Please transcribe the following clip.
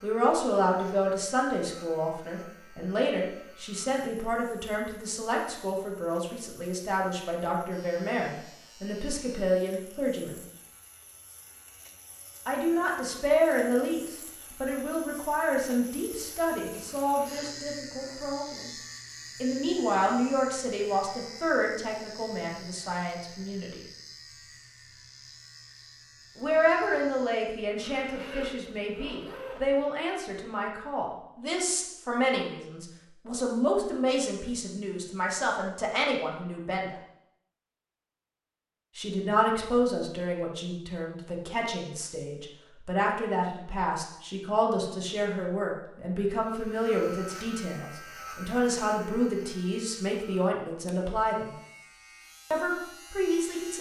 We were also allowed to go to Sunday school oftener, and later, she sent me part of the term to the select school for girls recently established by Dr. Vermeer, an Episcopalian clergyman. I do not despair in the least, but it will require some deep study to solve this difficult problem. In the meanwhile, New York City lost a third technical man to the science community. Wherever in the lake the enchanted fishes may be, they will answer to my call. This, for many reasons, was a most amazing piece of news to myself and to anyone who knew Benda. She did not expose us during what she termed the catching stage, but after that had passed, she called us to share her work and become familiar with its details, and taught us how to brew the teas, make the ointments, and apply them. Never previously